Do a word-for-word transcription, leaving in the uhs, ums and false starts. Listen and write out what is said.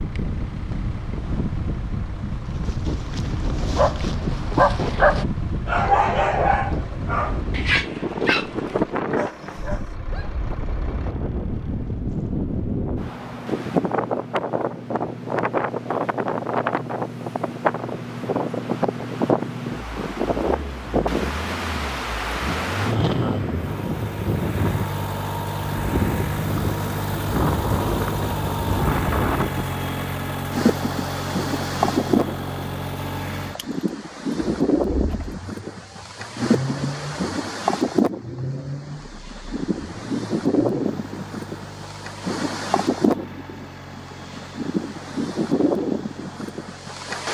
(no speech)